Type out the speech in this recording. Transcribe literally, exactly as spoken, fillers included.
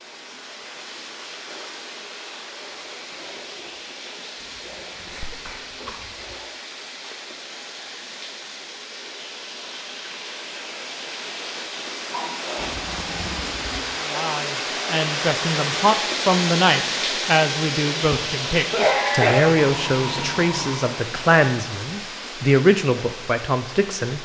And dressing them hot from the knife as we do roasting pigs. Scenario shows traces of The Clansman, the original book by Tom Dixon,